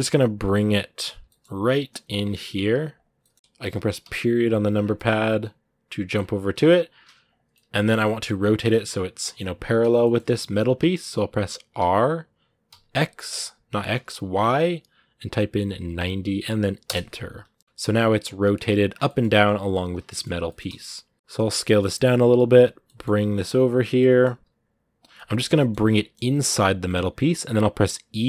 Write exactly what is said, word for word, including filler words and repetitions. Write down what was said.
just going to bring it right in here. I can press period on the number pad to jump over to it. And then I want to rotate it so it's, you know, parallel with this metal piece. So I'll press R, X, not X, Y, and type in ninety and then enter. So now it's rotated up and down along with this metal piece. So I'll scale this down a little bit, bring this over here. I'm just going to bring it inside the metal piece, and then I'll press E